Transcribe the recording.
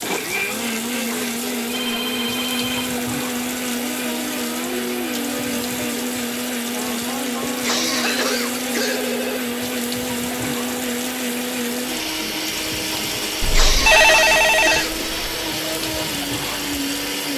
(no speech)